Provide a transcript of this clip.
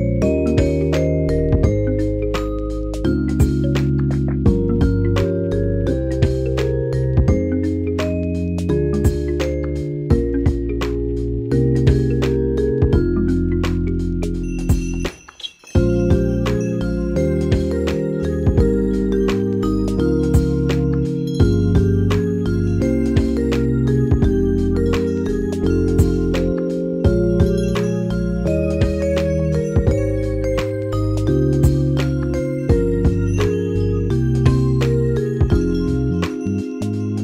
(no speech)